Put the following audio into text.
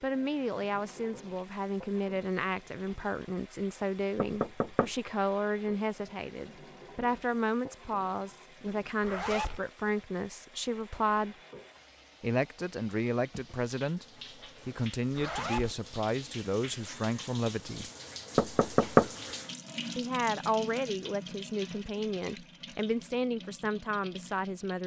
But immediately I was sensible of having committed an act of impertinence in so doing, for she coloured and hesitated; but after a moment's pause, with a kind of desperate frankness, she replied: "Elected and re-elected President, he continued to be a surprise to those who shrank from levity." He had already left his new companion, and been standing for some time beside his mother